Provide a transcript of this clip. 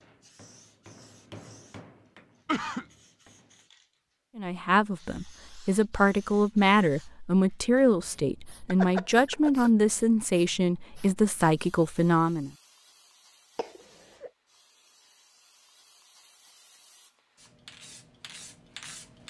And I have of them is a particle of matter, a material state, and my judgment on this sensation is the psychical phenomenon.